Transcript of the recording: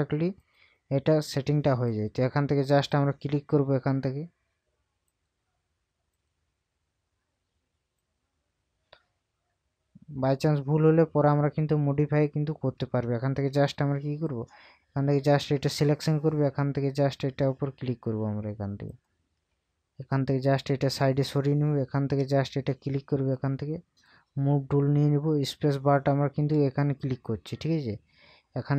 থাকলে এটা সেটিংটা হয়ে যায়। তো এখান থেকে জাস্ট আমরা ক্লিক করব, এখান থেকে বাই চান্স ভুল হলে পরে আমরা কিন্তু মডিফাই কিন্তু করতে পারবো। এখান থেকে জাস্ট আমরা কি করব, এখান থেকে জাস্ট এটা সিলেকশন করব, এখান থেকে জাস্ট এটার উপর ক্লিক করব আমরা। এখান থেকে জাস্ট এটা সাইডে সরিয়ে নেব, এখান থেকে জাস্ট এটা ক্লিক করব, এখান থেকে মুভ টুল নিয়ে নেব, স্পেস বারটা আমরা কিন্তু এখানে ক্লিক করছি, ঠিক আছে। এখানে